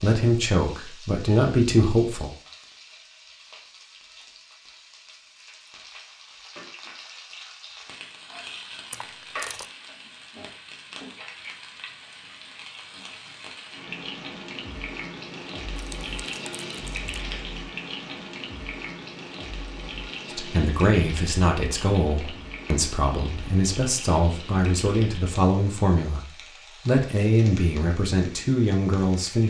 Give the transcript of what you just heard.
Let him choke, but do not be too hopeful. And the grave is not its goal. This problem and is best solved by resorting to the following formula. Let A and B represent two young girls finishing